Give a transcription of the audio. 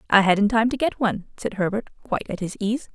"I hadn't time to get one," said Herbert, quite at his ease.